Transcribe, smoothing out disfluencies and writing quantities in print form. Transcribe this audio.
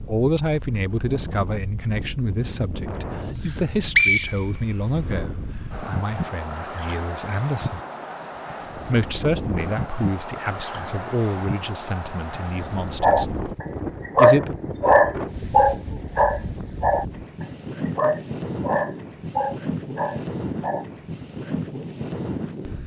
All that I have been able to discover in connection with this subject is the history told me long ago by my friend Niels Andersen. Most certainly that proves the absence of all religious sentiment in these monsters. Is it...